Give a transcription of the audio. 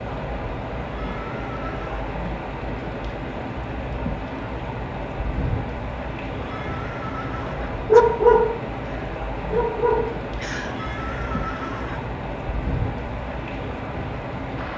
(no speech)